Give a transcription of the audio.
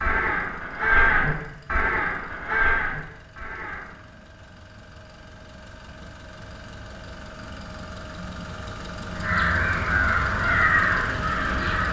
(no speech)